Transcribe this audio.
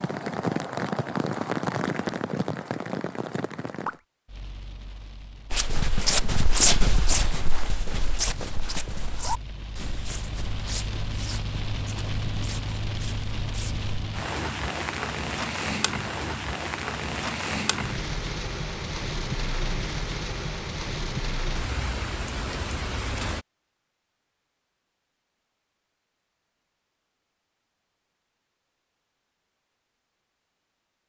(no speech)